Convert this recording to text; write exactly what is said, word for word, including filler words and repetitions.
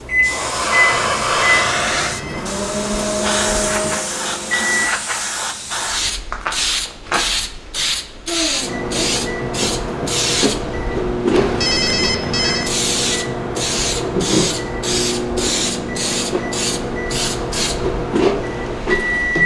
(no speech)